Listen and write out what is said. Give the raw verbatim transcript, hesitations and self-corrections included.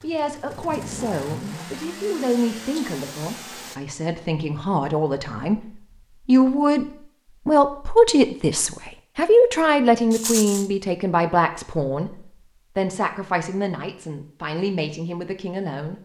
Yes, uh, quite so. But if you would only think a little, I said, thinking hard all the time, you would... Well, put it this way. Have you tried letting the queen be taken by Black's pawn, then sacrificing the knights and finally mating him with the king alone?